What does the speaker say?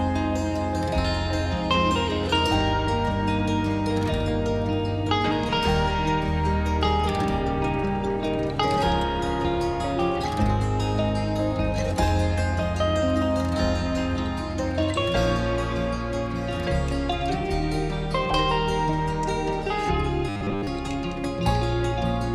(no speech)